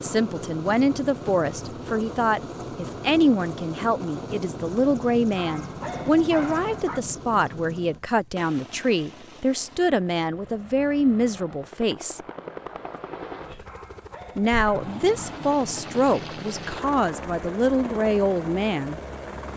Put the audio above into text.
The simpleton went into the forest, for he thought, "If anyone can help me, it is the little gray man." When he arrived at the spot where he had cut down the tree, there stood a man with a very miserable face. Now this false stroke was caused by the little gray old man.